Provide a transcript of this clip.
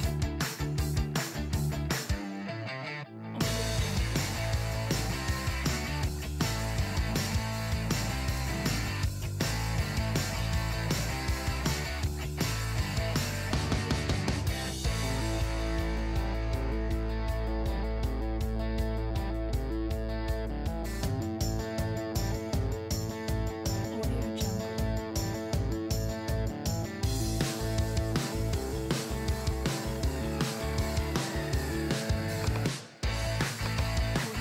(no speech)